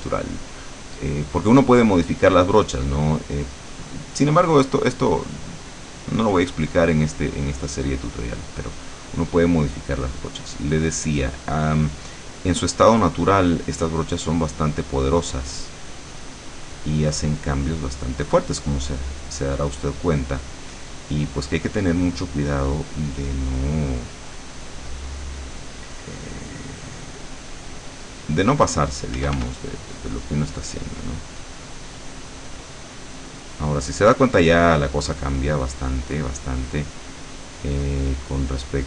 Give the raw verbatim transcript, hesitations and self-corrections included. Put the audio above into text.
natural, eh, porque uno puede modificar las brochas, ¿no? Eh, sin embargo, esto esto no lo voy a explicar en este en esta serie de tutoriales, pero uno puede modificar las brochas. Le decía, um, en su estado natural estas brochas son bastante poderosas y hacen cambios bastante fuertes, como se, se dará usted cuenta, y pues que hay que tener mucho cuidado de no eh, de no pasarse, digamos, de, de lo que uno está haciendo, ¿no? Ahora, si se da cuenta, ya la cosa cambia bastante bastante eh, con respecto